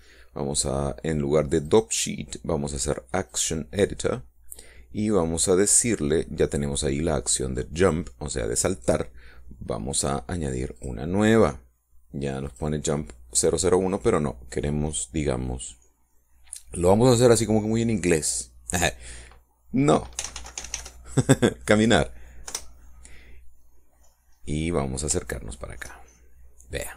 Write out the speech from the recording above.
Vamos a, en lugar de DopSheet, vamos a hacer Action Editor. Y vamos a decirle, ya tenemos ahí la acción de jump, o sea de saltar. Vamos a añadir una nueva. Ya nos pone jump 001, pero no, queremos, digamos, lo vamos a hacer así como que muy en inglés. No. Caminar. Y vamos a acercarnos para acá. Vea.